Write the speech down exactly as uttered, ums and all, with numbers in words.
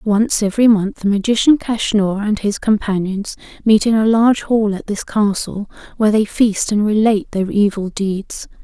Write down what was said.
Once every month, the magician Kash-Noor and his companions meet in a large hall at this castle, where they feast and relate their evil deeds.